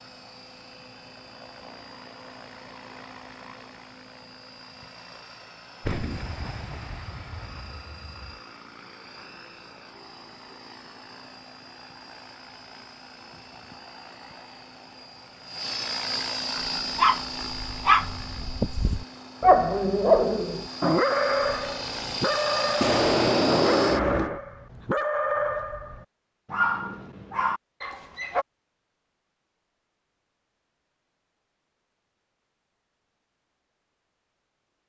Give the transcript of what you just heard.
(no speech)